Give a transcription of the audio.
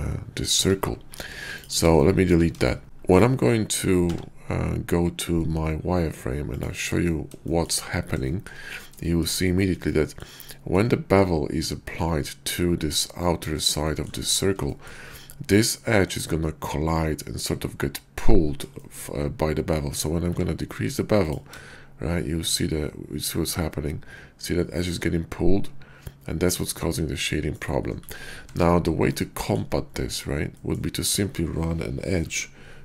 this circle. So let me delete that. When I'm going to go to my wireframe and I'll show you what's happening, you will see immediately that when the bevel is applied to this outer side of this circle, this edge is going to collide and sort of get pulled by the bevel. So when I'm going to decrease the bevel, right, you see what's happening. See that edge is getting pulled, and that's what's causing the shading problem. Now the way to combat this, right, would be to simply run an edge